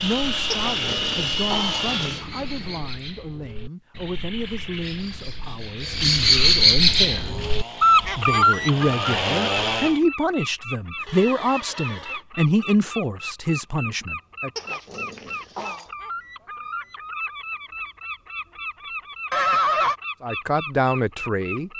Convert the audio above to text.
No scholar has gone from him, either blind or lame, or with any of his limbs or powers injured or impaired. They were irregular, and he punished them. They were obstinate, and he enforced his punishment. I cut down a tree